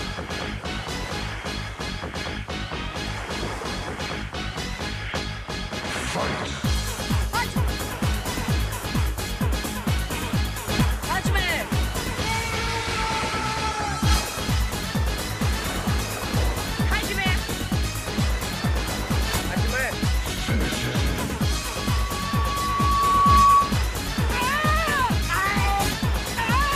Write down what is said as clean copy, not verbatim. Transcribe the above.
(no speech)